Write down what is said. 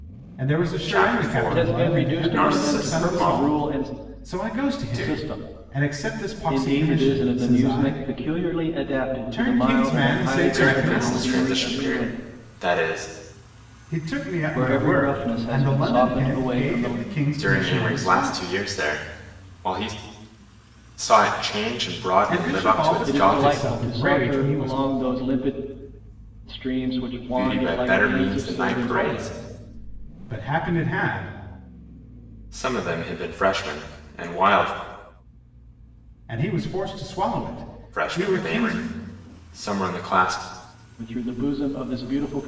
And there was a chapter 4 has been reduced to narcissism rule and so I goes to him system. And accept this poxy commission, and says I, peculiarly adapted turn Kingsman and say during this transition period. That is, he took me at my word, and the London Pen gave him the King's during Henry's last 2 years there, while he saw it change and broaden and live up to its job along those limpid streams which wandered like better means than night parades. But happened it had. Some of them had been freshmen and wild. And he was forced to swallow it. Freshmen with Amory. Somewhere in the class. And through the bosom of this beautiful